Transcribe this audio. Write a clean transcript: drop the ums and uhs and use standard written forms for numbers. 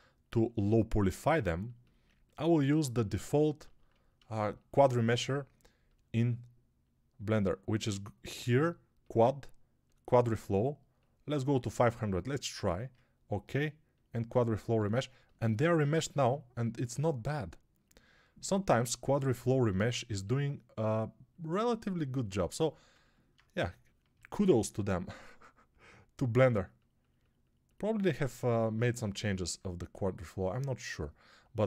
To low polyfy them, I will use the default quad remesher in Blender, which is here, quad reflow. Let's go to 500, let's try, okay, and quad reflow remesh, and they are remeshed now, and it's not bad. Sometimes quad reflow remesh is doing a relatively good job, so yeah, kudos to them, to Blender. Probably they have made some changes of the quad reflow, I'm not sure, but